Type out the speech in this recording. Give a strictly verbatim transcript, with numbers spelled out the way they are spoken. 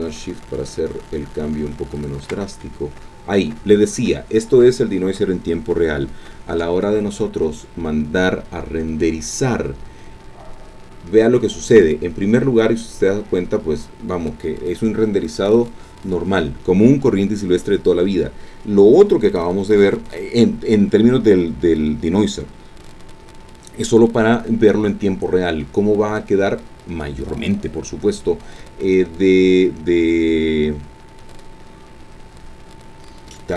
Shift para hacer el cambio un poco menos drástico. Ahí, le decía, esto es el denoiser en tiempo real. A la hora de nosotros mandar a renderizar, vea lo que sucede. En primer lugar, y si usted da cuenta, pues vamos, que es un renderizado normal, común, corriente y silvestre de toda la vida. Lo otro que acabamos de ver en, en términos del, del denoiser es solo para verlo en tiempo real, cómo va a quedar mayormente, por supuesto, eh, de, de